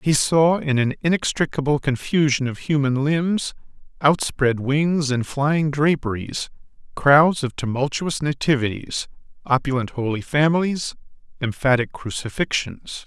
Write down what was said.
He saw in an inextricable confusion of human limbs, outspread wings and flying draperies, crowds of tumultuous nativities, opulent holy families, emphatic crucifixions.